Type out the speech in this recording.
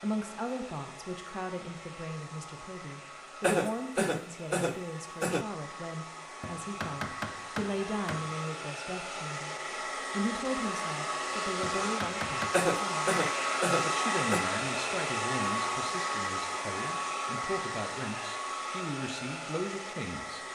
Amongst other thoughts which crowded into the brain of Mr. Purdy, were the warm feelings he had experienced toward Charlotte when, as he thought, he lay dying in Enrico's bedchamber, and he told himself that they were very like that. But the sugar man, in spite of warnings persisting in his hurry and talk about rents, he received blows of canes.